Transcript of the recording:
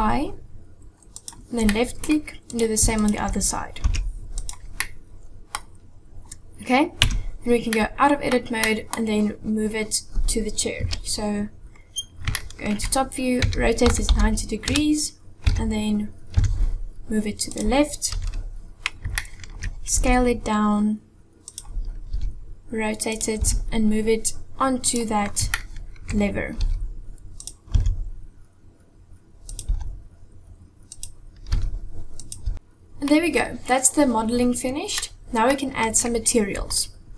and then left click and do the same on the other side. Okay, and we can go out of edit mode and then move it to the chair. So go into top view, rotate it 90 degrees and then move it to the left, scale it down, rotate it and move it onto that lever. And there we go, that's the modeling finished. Now we can add some materials.